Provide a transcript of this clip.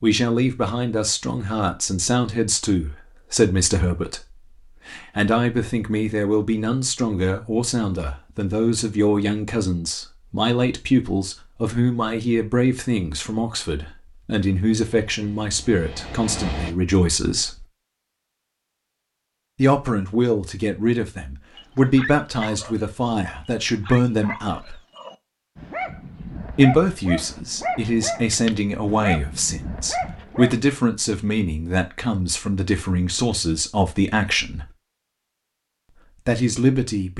"We shall leave behind us strong hearts and sound heads too," said Mr. Herbert, "and I bethink me there will be none stronger or sounder than those of your young cousins, my late pupils, of whom I hear brave things from Oxford, and in whose affection my spirit constantly rejoices." The operant will to get rid of them would be baptized with a fire that should burn them up. In both uses, it is a sending away of sins, with the difference of meaning that comes from the differing sources of the action. That his liberty